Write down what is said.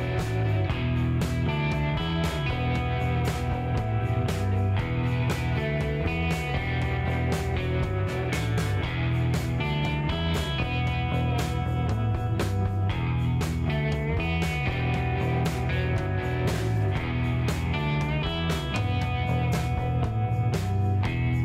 (no speech)